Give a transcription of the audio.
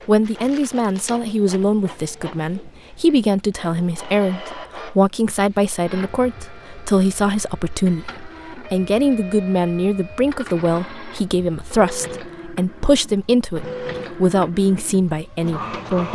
When the envious man saw that he was alone with this good man, he began to tell him his errand, walking side by side in the court, till he saw his opportunity, and getting the good man near the brink of the well, he gave him a thrust, and pushed him into it, without being seen by anyone.